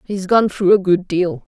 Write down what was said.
He's gone through a good deal.